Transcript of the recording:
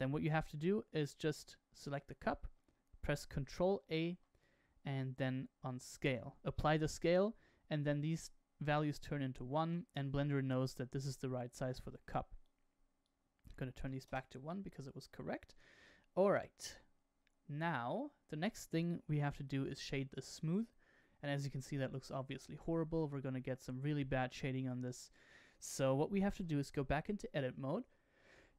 then what you have to do is just select the cup, press Ctrl-A, and then on scale. Apply the scale, and then these values turn into 1, and Blender knows that this is the right size for the cup. I'm going to turn these back to 1 because it was correct. All right. Now, the next thing we have to do is shade the smooth. And as you can see, that looks obviously horrible. We're going to get some really bad shading on this. So what we have to do is go back into edit mode.